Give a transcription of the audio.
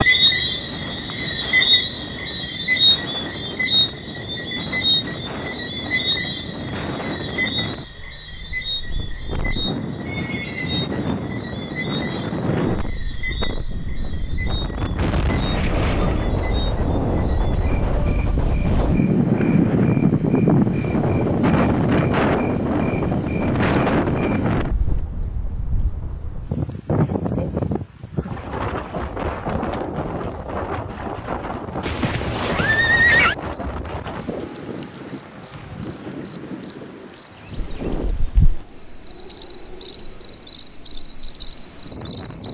(no speech)